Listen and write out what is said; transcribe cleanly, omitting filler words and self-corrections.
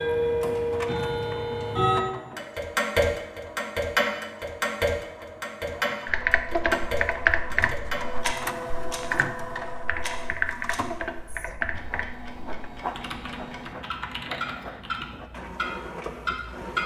(no speech)